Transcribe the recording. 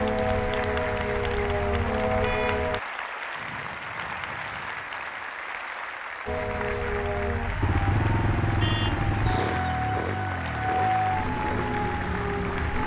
(no speech)